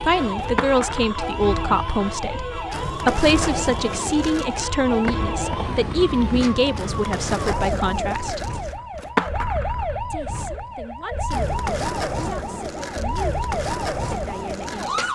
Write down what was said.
Finally, the girls came to the old Kopp homestead, a place of such exceeding external neatness that even Green Gables would have suffered by contrast. Say something once in a while.